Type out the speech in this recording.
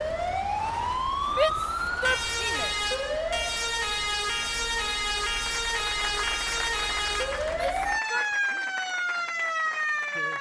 (no speech)